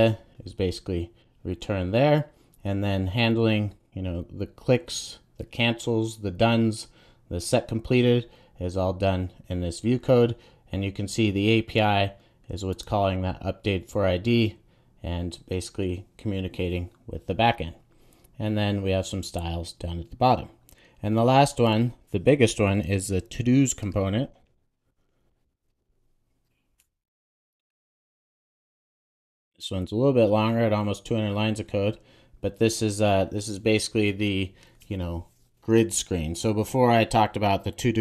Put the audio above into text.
is basically return there, and then handling, you know, the clicks, the cancels, the dones, the set completed is all done in this view code. And you can see the API is what's calling that update for ID and basically communicating with the backend. And then we have some styles down at the bottom. And the last one, the biggest one, is the to-dos component. This one's a little bit longer at almost 200 lines of code, but this is basically the, you know, grid screen. So before I talked about the to-do